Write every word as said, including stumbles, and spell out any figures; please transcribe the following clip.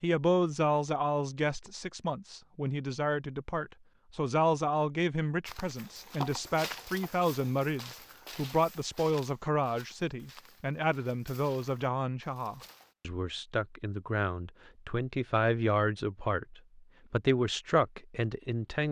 He abode Zalzaal's guest six months, when he desired to depart. So Zalzaal gave him rich presents, and dispatched three thousand marids, who brought the spoils of Karaj city, and added them to those of Jahan Shah. Were stuck in the ground twenty-five yards apart, but they were struck and entangled